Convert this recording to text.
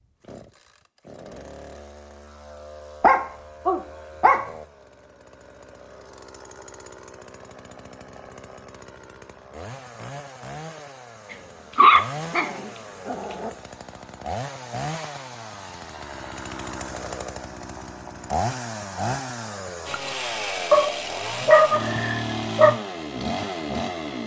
(no speech)